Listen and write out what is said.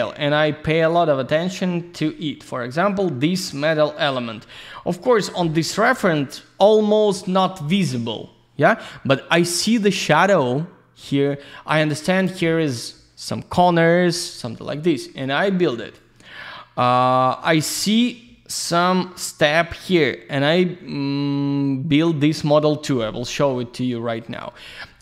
and I pay a lot of attention to it. For example, this metal element. Of course, on this reference, almost not visible, yeah? But I see the shadow here. I understand here is some corners, something like this, and I build it. I see some step here, and I build this model too. I will show it to you right now.